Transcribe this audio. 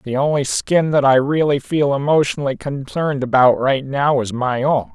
The only skin that I really feel emotionally concerned about right now is my own.